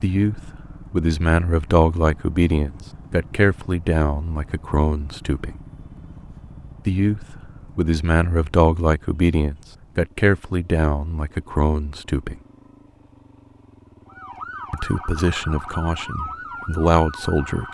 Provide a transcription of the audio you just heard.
The youth, with his manner of dog-like obedience, got carefully down like a crone stooping. The youth, with his manner of dog-like obedience, got carefully down like a crone stooping. To a position of caution, and the loud soldier